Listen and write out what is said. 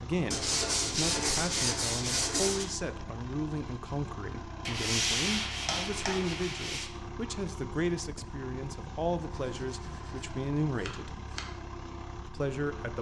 Again, not the passionate element wholly set on ruling and conquering and getting fame of the three individuals, which has the greatest experience of all the pleasures which we enumerated. Pleasure at the